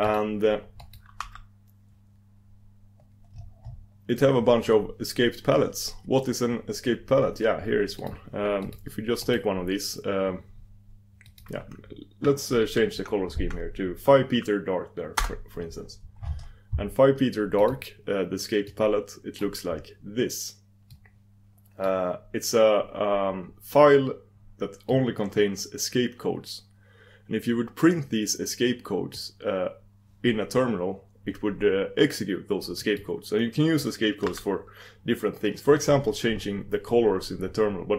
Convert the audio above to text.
and it have a bunch of escaped pellets. What is an escaped pellet? Yeah, here is one. If we just take one of these, yeah, let's change the color scheme here to 5 Peter Dark there, for instance. And 5 Peter Dark, the escaped pellet, it looks like this. It's a file that only contains escape codes. And if you would print these escape codes in a terminal, it would execute those escape codes. So you can use escape codes for different things. For example, changing the colors in the terminal. But